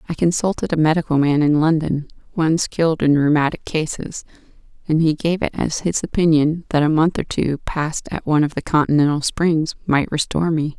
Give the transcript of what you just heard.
I consulted a medical man in London, one skilled in rheumatic cases, and he gave it as his opinion that a month or two passed at one of the continental springs might restore me.